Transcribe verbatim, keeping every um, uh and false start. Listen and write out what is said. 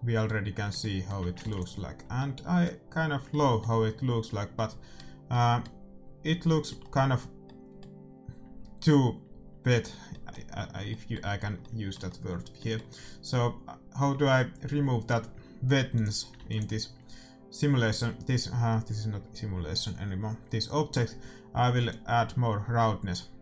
we already can see how it looks like, and I kind of love how it looks like, but uh, it looks kind of too wet, I, I, if you, I can use that word here. So how do I remove that wetness in this simulation? This uh, this is not simulation anymore. This object, I will add more roundness